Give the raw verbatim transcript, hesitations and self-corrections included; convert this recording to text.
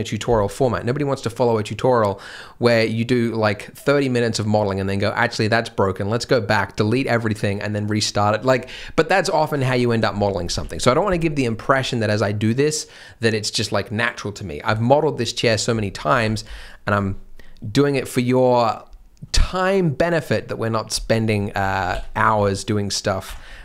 a tutorial format. Nobody wants to follow a tutorial where you do like thirty minutes of modeling and then go, actually that's broken, let's go back, delete everything and then restart it. Like, but that's often how you end up modeling something. So I don't want to give the impression that as I do this, that it's just like natural to me. I've modeled this chair so many times and I'm doing it for your time benefit that we're not spending uh, hours doing stuff